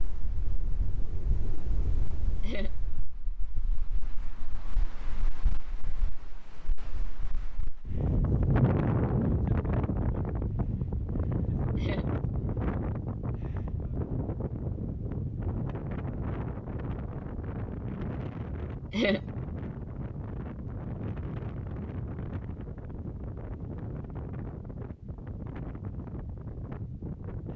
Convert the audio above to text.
(no speech)